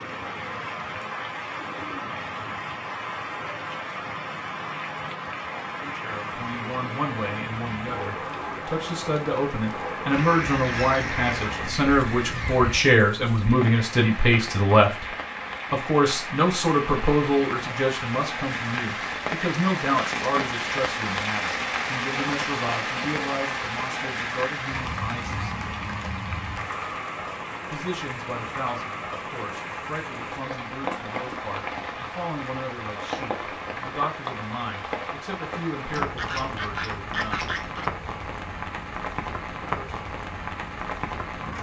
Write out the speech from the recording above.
One way and one the other, touched the stud to open it, and emerged on a wide passage, the center of which bore chairs and was moving at a steady pace to the left. Of course, no sort of proposal or suggestion must come from you, because no doubt the artist is trusted in the matter, and Gilgamesh Ravak will be advised that the monster has regarded him with eyes of sympathy. Physicians by the thousand, of course, frightfully clumsy brutes for the most part, and following one another like sheep, and doctors of the mind, except a few empirical controverts over the none.